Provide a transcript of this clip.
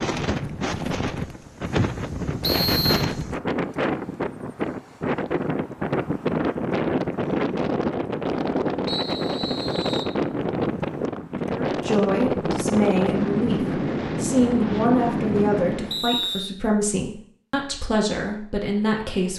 Joy, dismay, and relief seemed one after the other to fight for supremacy. Not pleasure, but in that case